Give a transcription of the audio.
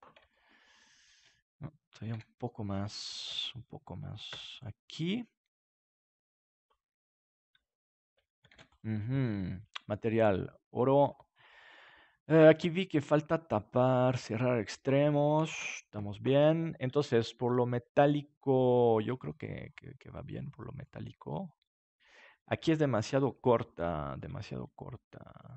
No, todavía un poco más aquí. Material, oro. Aquí vi que falta tapar, cerrar extremos. Estamos bien. Entonces, por lo metálico, yo creo que va bien por lo metálico. Aquí es demasiado corta, demasiado corta.